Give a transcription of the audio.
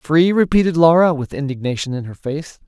"Free?" repeated Laura, with indignation in her face.